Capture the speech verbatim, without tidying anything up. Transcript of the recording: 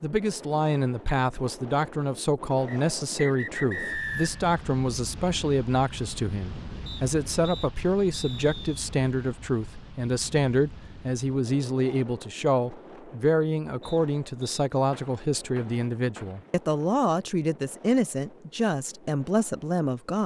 The biggest lion in the path was the doctrine of so-called necessary truth. This doctrine was especially obnoxious to him, as it set up a purely subjective standard of truth, and a standard, as he was easily able to show, varying according to the psychological history of the individual. Yet the law treated this innocent, just, and blessed Lamb of God